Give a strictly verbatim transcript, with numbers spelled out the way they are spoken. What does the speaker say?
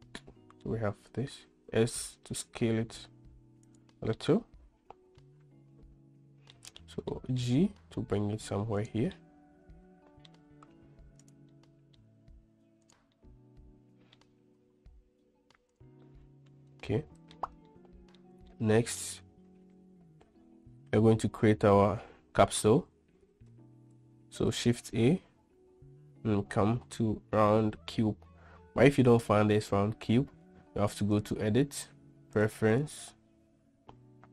we have this S to scale it a little, so G to bring it somewhere here, okay. Next we're going to create our capsule, so Shift A and come to round cube. But if you don't find this round cube, you have to go to Edit, Preference,